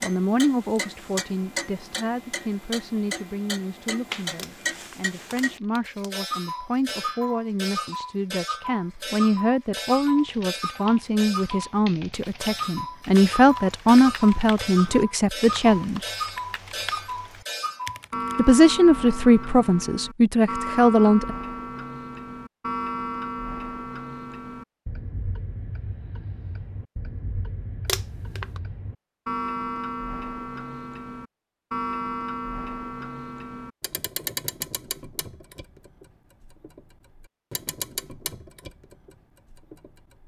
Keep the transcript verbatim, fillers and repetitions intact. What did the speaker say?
On the morning of August fourteenth, D'Estrades came personally to bring the news to Luxembourg, and the French marshal was on the point of forwarding the message to the Dutch camp when he heard that Orange was advancing with his army to attack him, and he felt that honor compelled him to accept the challenge. The position of the three provinces, Utrecht, Gelderland